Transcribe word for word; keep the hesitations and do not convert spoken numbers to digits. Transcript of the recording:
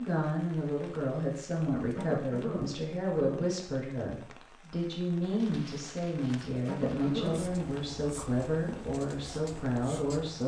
gone, and the little girl had somewhat recovered. Mister Harewood whispered her, "Did you mean to say, my dear, that my children were so clever, or so proud, or so